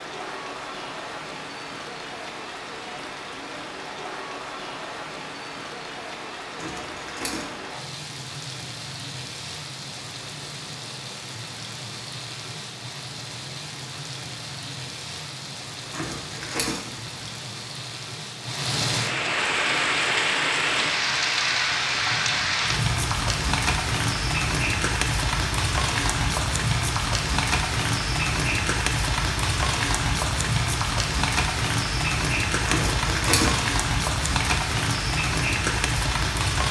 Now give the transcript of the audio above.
(no speech)